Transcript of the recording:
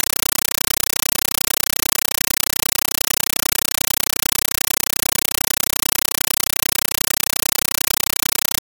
(no speech)